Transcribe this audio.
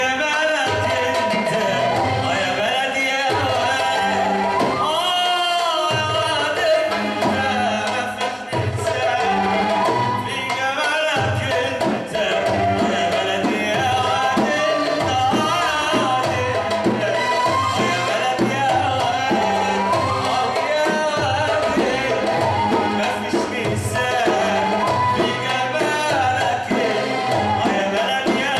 (no speech)